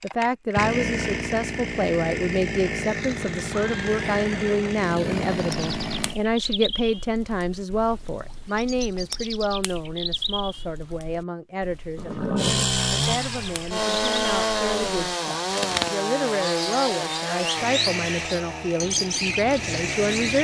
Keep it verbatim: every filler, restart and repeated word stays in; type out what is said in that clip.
The fact that I was a successful playwright would make the acceptance of the sort of work I am doing now inevitable, and I should get paid ten times as well for it. My name is pretty well known in a small sort of way among editors and writers, as that of a man who can turn out fairly good stuff. As a literary well-wisher, I stifle my maternal feelings and congratulate you on reserve.